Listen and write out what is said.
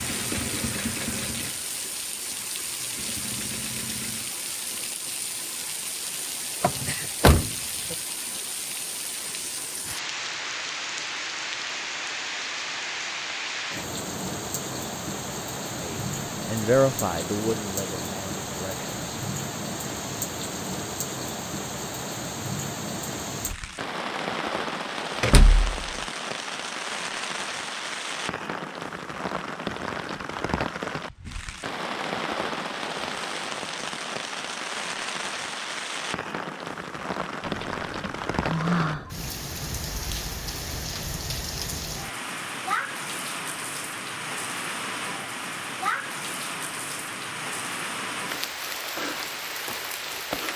And verify the wooden leg of man's directions.